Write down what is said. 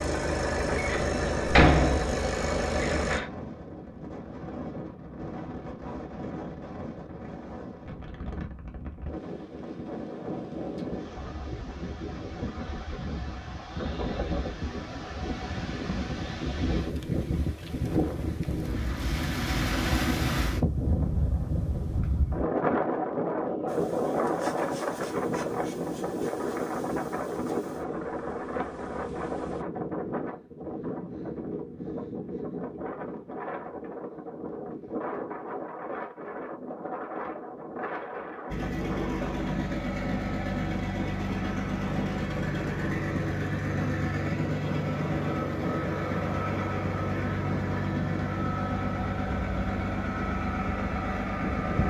(no speech)